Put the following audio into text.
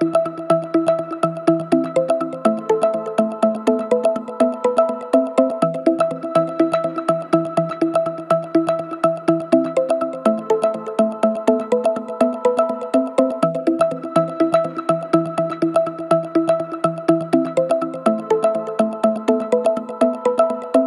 (no speech)